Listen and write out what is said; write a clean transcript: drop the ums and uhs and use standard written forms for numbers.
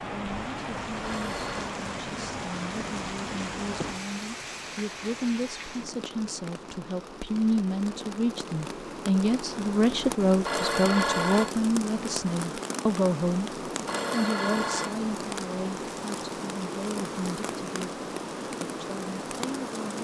He had written this passage himself to help puny men to reach them, and yet the wretched road was going toward them like a snail. I'll go home. And he rode silently away, after having very vindictively